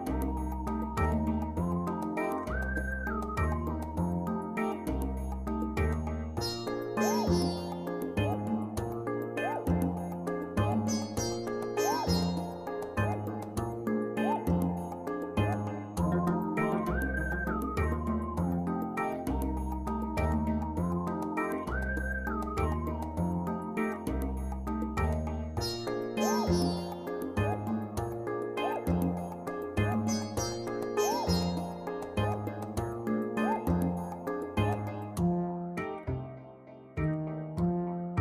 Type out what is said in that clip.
(no speech)